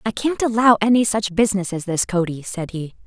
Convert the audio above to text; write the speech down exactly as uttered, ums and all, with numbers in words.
I can't allow any such business as this, Cody, said he.